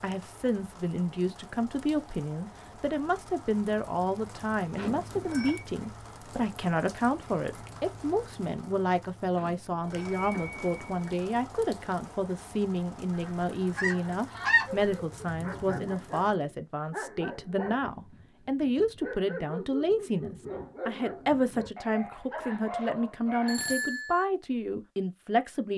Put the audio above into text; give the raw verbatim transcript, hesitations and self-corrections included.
I have since been induced to come to the opinion that it must have been there all the time and must have been beating, but I cannot account for it. If most men were like a fellow I saw on the Yarmouth boat one day, I could account for the seeming enigma easily enough. Medical science was in a far less advanced state than now, and they used to put it down to laziness. I had ever such a time coaxing her to let me come down and say goodbye to you. Inflexibly